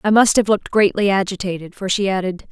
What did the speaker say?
I must have looked greatly agitated, for she added,